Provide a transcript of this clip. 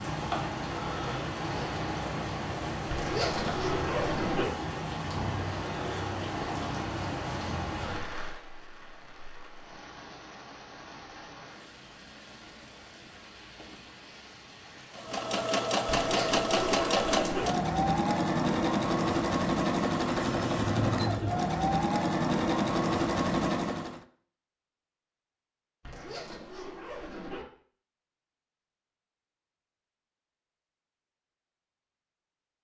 (no speech)